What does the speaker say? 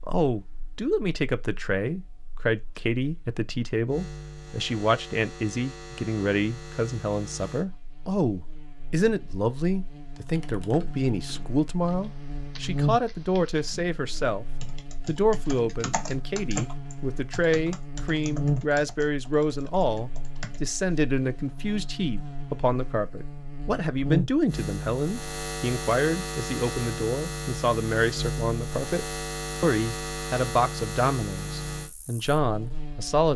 "Oh, do let me take up the tray," cried Katie at the tea table as she watched Aunt Izzy getting ready Cousin Helen's supper. "Oh, isn't it lovely to think there won't be any school tomorrow?" She caught at the door to save herself. The door flew open, and Katie, with the tray, cream, raspberries, rose, and all, descended in a confused heap upon the carpet. "What have you been doing to them, Helen?" he inquired as he opened the door and saw the merry circle on the carpet. Rory had a box of dominoes, and John a solitaire